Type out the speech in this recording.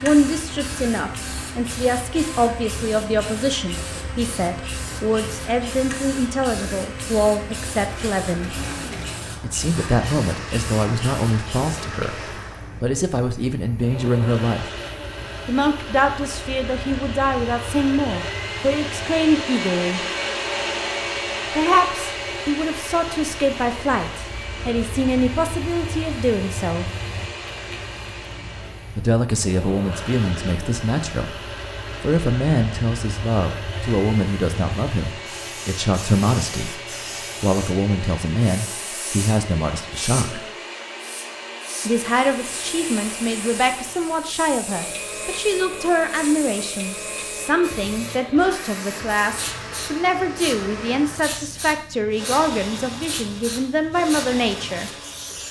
1 district's enough, and Swiatek is obviously of the opposition, he said, words evidently intelligible to all except Levin. It seemed at that moment as though I was not only false to her, but as if I was even endangering her life. The monk doubtless feared that he would die without saying more, for he exclaimed eagerly. Perhaps he would have sought to escape by flight, had he seen any possibility of doing so. The delicacy of a woman's feelings makes this natural, for if a man tells his love to a woman who does not love him, it shocks her modesty, while if a woman tells a man, he has no modesty to shock. This height of achievement made Rebecca somewhat shy of her, but she looked her admiration, something that most of the class could never do with the unsatisfactory organs of vision given them by Mother Nature.